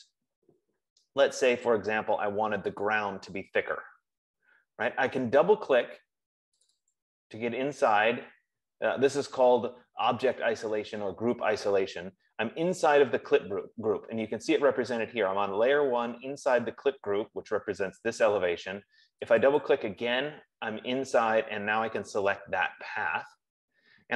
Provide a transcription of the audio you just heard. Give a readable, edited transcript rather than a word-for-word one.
let's say, for example, I wanted the ground to be thicker, right? I can double click to get inside. This is called object isolation or group isolation. I'm inside of the clip group, and you can see it represented here. I'm on layer 1 inside the clip group, which represents this elevation. If I double click again, I'm inside, and now I can select that path.